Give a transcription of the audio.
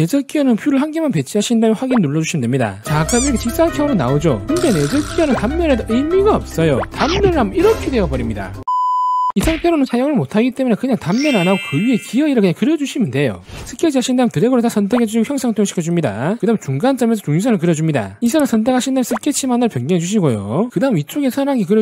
레저기어는 퓨를 한 개만 배치하신 다음에 확인 눌러주시면 됩니다. 자, 그럼 이렇게 직사각형으로 나오죠. 근데 레저기어는 단면에도 의미가 없어요. 단면을 하면 이렇게 되어버립니다. 이 상태로는 사용을 못하기 때문에 그냥 단면 안하고 그 위에 기어이를 그냥 그려주시면 돼요. 스케치 하신 다음 드래그로 다 선택해주시고 형상 투영시켜줍니다. 그 다음 중간점에서 중심선을 그려줍니다. 이 선을 선택하신 다음 스케치만을 변경해주시고요. 그 다음 위쪽에 선하게